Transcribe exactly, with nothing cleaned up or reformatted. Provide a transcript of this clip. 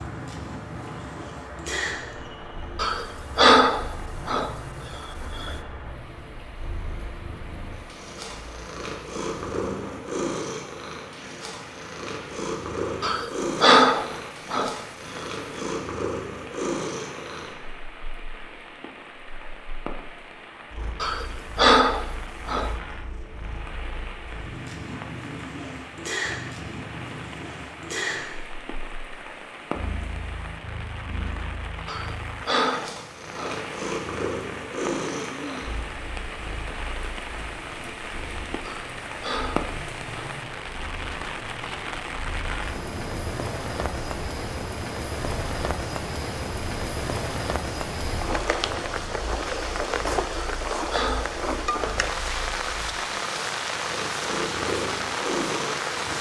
(no speech)